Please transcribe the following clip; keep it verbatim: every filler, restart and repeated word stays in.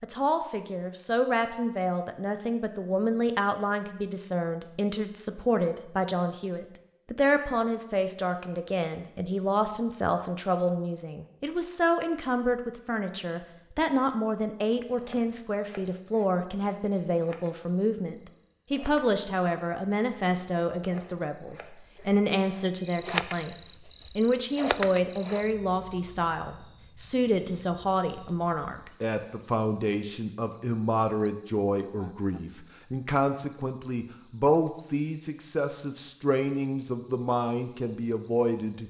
A tall figure, so wrapped in veil that nothing but the womanly outline could be discerned, entered supported by John Hewett. But thereupon his face darkened again, and he lost himself in troubled musing. It was so encumbered with furniture that not more than eight or ten square feet of floor can have been available for movement. He published, however, a manifesto against the rebels, and an answer to their complaints, in which he employed a very lofty style, suited to so haughty a monarch. At the foundation of immoderate joy or grief, and consequently both these excessive strainings of the mind can be avoided